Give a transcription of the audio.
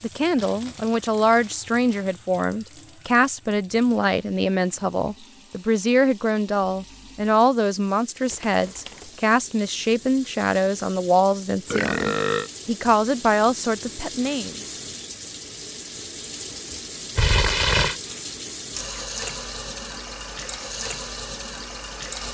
The candle, on which a large stranger had formed, cast but a dim light in the immense hovel. The brazier had grown dull, and all those monstrous heads cast misshapen shadows on the walls and ceiling. He calls it by all sorts of pet names.